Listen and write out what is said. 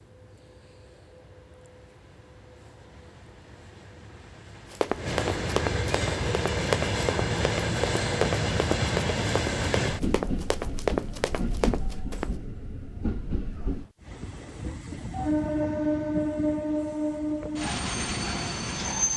(no speech)